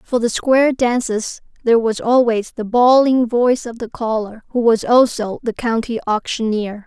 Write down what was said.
For the square dances, there was always the bawling voice of the caller, who was also the county auctioneer.